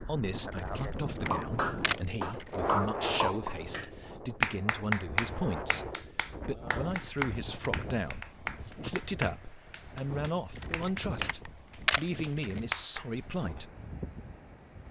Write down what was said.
On this I plucked off the gown, and he, with much show of haste, did begin to undo his points. But when I threw his frock down, he flipped it up and ran off all untrust, leaving me in this sorry plight.